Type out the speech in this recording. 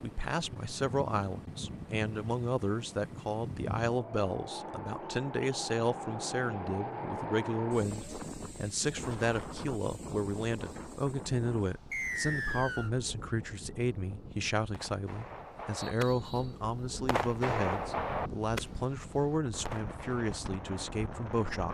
We passed by several islands, and among others that called the Isle of Bells, about 10 days' sail from Serendib with a regular wind, and 6 from that of Kila, where we landed. Ogatenudwit, send the powerful medicine creatures to aid me, he shouted excitedly. As an arrow hummed ominously above their heads, the lads plunged forward and swam furiously to escape from bowshot.